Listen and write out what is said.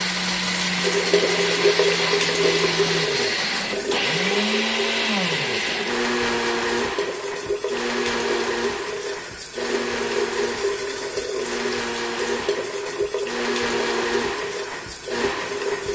(no speech)